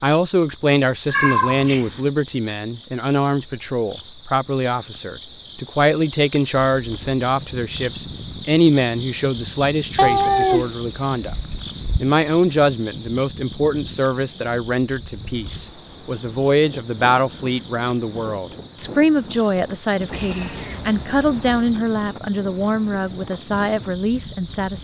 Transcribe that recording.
I also explained our system of landing with Liberty men, an unarmed patrol, properly officered, to quietly take in charge and send off to their ships any men who showed the slightest trace of disorderly conduct. In my own judgment, the most important service that I rendered to peace was the voyage of the battle fleet round the world. Scream of joy at the sight of Katie, and cuddled down in her lap under the warm rug with a sigh of relief and satisfaction.